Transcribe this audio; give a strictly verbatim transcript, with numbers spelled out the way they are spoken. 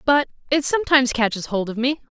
but it sometimes catches hold of me.